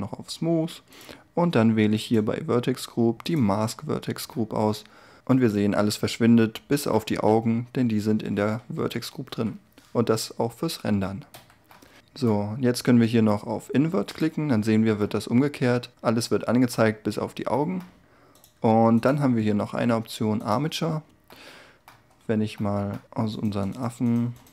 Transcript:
noch auf Smooth und dann wähle ich hier bei Vertex Group die Mask Vertex Group aus und wir sehen, alles verschwindet bis auf die Augen, denn die sind in der Vertex Group drin und das auch fürs Rendern. So, jetzt können wir hier noch auf Invert klicken, dann sehen wir, wird das umgekehrt, alles wird angezeigt bis auf die Augen und dann haben wir hier noch eine Option Armature. Wenn ich mal aus unseren Affen